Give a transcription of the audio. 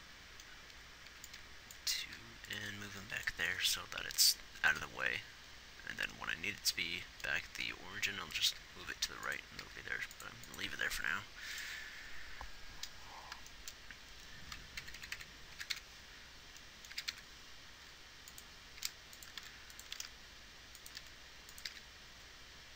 and move them back there so that it's out of the way. And then when I need it to be back at the origin, I'll just move it to the right and it'll be there, but I'm going to leave it there for now.